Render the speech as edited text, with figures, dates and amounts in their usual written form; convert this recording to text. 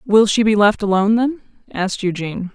Will she be left alone, then? Asked Eugene.